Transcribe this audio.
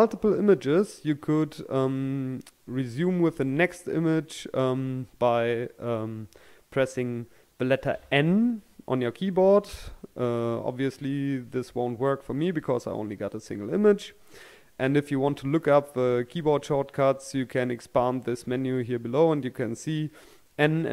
multiple images, you could resume with the next image by pressing the letter N on your keyboard. Obviously this won't work for me because I only got a single image. And if you want to look up the keyboard shortcuts, you can expand this menu here below and you can see N